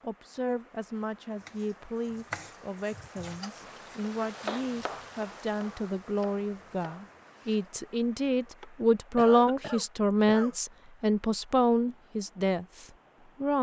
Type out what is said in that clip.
Observe as much as ye please of excellence in what ye have done to the glory of God. It indeed would prolong his torments and postpone his death. Rom.